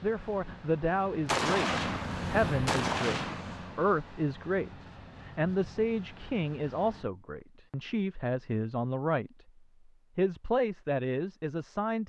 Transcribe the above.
Therefore, the Tao is great, heaven is great, earth is great, and the sage king is also great, and chief has his on the right. His place, that is assigned